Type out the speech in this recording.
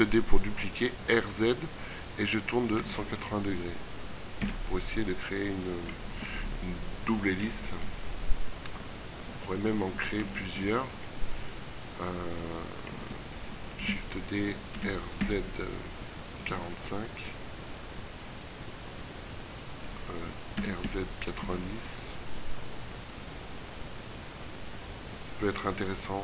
D pour dupliquer RZ et je tourne de 180 degrés pour essayer de créer une double hélice. On pourrait même en créer plusieurs. Shift D, RZ 45, RZ 90. Ça peut être intéressant.